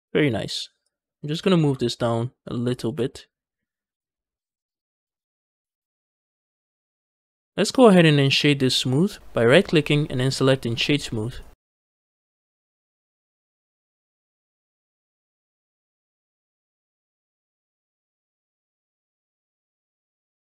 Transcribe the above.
Very nice. I'm just going to move this down a little bit. Let's go ahead and then shade this smooth by right clicking and then selecting shade smooth.